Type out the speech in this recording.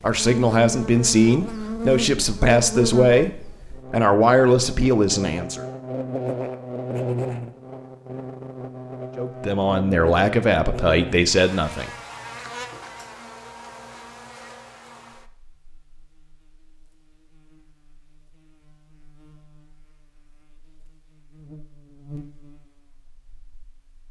Our signal hasn't been seen, no ships have passed this way, and our wireless appeal isn't answered. Joked them on their lack of appetite, they said nothing.